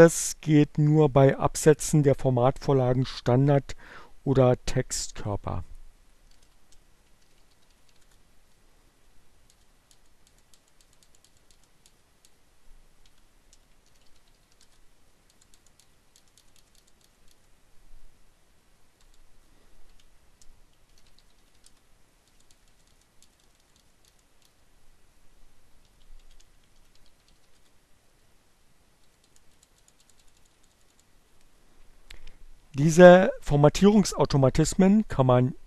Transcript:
Das geht nur bei Absätzen der Formatvorlagen Standard oder Textkörper. Diese Formatierungsautomatismen kann man